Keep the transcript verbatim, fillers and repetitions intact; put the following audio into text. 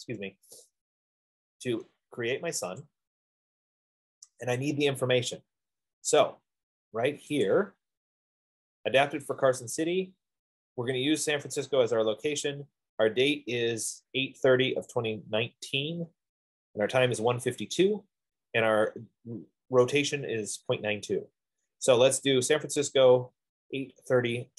excuse me, to create my sun, and I need the information. So right here, adapted for Carson City, we're going to use San Francisco as our location. Our date is eight thirty of twenty nineteen, and our time is one fifty-two, and our rotation is zero point nine two. So let's do San Francisco, eight thirty